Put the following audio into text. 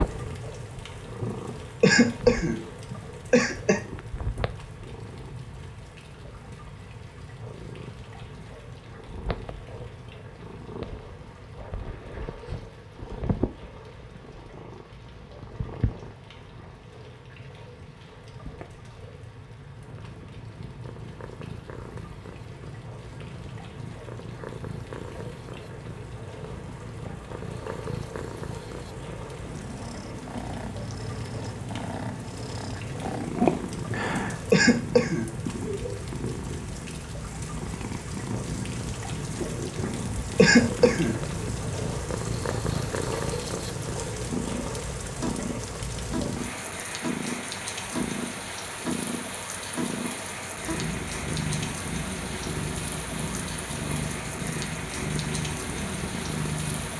(no speech)